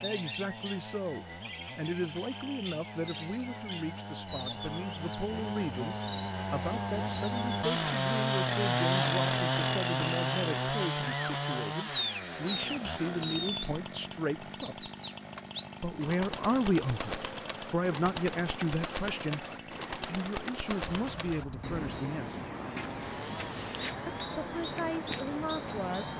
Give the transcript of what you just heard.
Exactly so. And it is likely enough that if we were to reach the spot beneath the polar regions, about that 71st degree where Sir James Ross has discovered the magnetic pole to be situated, we should see the needle point straight up. But where are we, Uncle? For I have not yet asked you that question, and your instruments must be able to furnish the answer. The precise remark was,